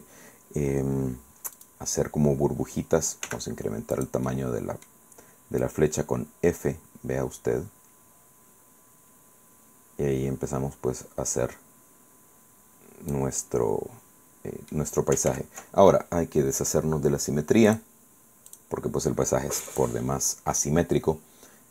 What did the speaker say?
hacer como burbujitas. Vamos a incrementar el tamaño de la flecha con F, vea usted. Y ahí empezamos pues a hacer nuestro paisaje. Ahora hay que deshacernos de la simetría, porque pues el paisaje es por demás asimétrico.